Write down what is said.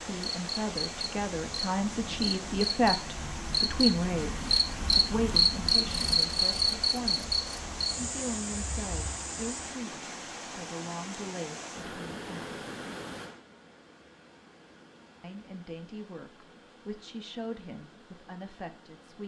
and feather together at times achieve the effect, between waves, of waiting impatiently for its performance, and feeling themselves ill-treated by the long delays between acts. Fine and dainty work, which she showed him with unaffected sweetness.